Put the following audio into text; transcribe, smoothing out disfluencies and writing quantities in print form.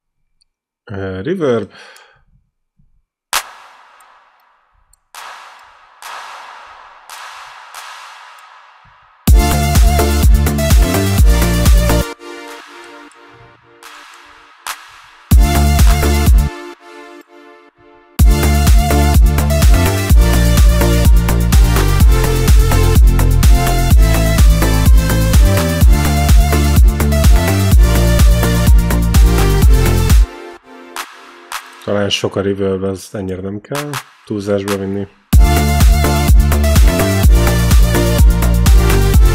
Reverb. Talán sok a reverb, az ennyire nem kell túlzásba vinni.